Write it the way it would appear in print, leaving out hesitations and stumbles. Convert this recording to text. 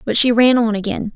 But she ran on again.